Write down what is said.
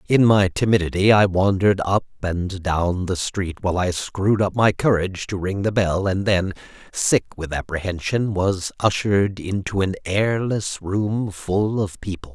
In my timidity, I wandered up and down the street while I screwed up my courage to ring the bell, and then, sick with apprehension, was ushered into an airless room full of people.